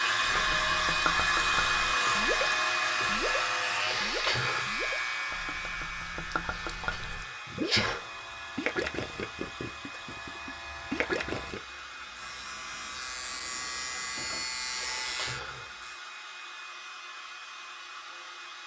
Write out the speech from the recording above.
(no speech)